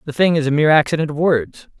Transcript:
The thing is a mere accident of words.